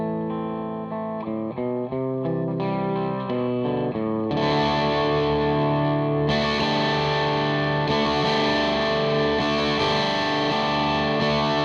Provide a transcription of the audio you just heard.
(no speech)